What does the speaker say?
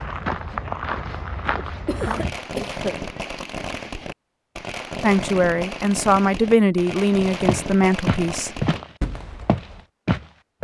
sanctuary and saw my divinity leaning against the mantelpiece.